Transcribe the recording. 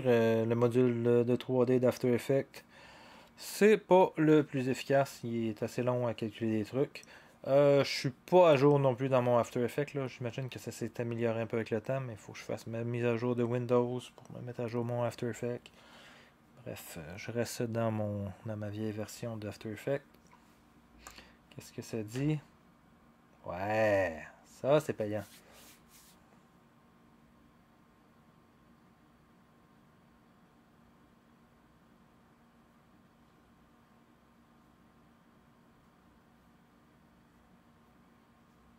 le module de 3D d'After Effects. C'est pas le plus efficace, il est assez long à calculer des trucs. Je suis pas à jour non plus dans mon After Effects. J'imagine que ça s'est amélioré un peu avec le temps, mais il faut que je fasse ma mise à jour de Windows pour me mettre à jour mon After Effects. Bref, je reste dans ma vieille version d'After Effects. Qu'est-ce que ça dit? Ouais, ça c'est payant.